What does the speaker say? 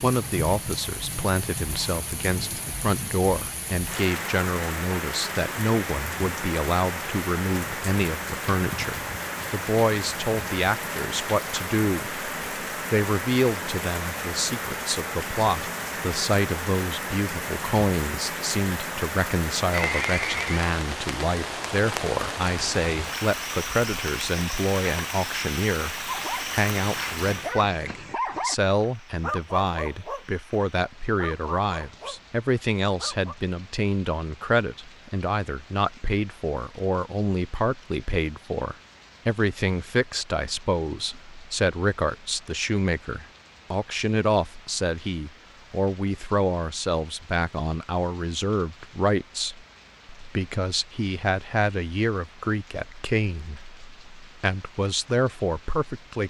One of the officers planted himself against the front door and gave general notice that no one would be allowed to remove any of the furniture. The boys told the actors what to do. They revealed to them the secrets of the plot. The sight of those beautiful coins seemed to reconcile the wretched man to life. Therefore, I say, let the creditors employ an auctioneer, hang out the red flag, sell and divide before that period arrives. Everything else had been obtained on credit, and either not paid for or only partly paid for. Everything fixed, I suppose, said Rickarts the shoemaker. Auction it off, said he, or we throw ourselves back on our reserved rights, because he had had a year of Greek at Caen, and was therefore perfectly